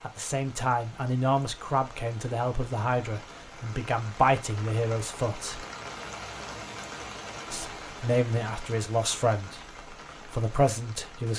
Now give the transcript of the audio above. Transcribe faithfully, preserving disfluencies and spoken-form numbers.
At the same time, an enormous crab came to the help of the Hydra and began biting the hero's foot, naming it after his lost friend. For the present, he was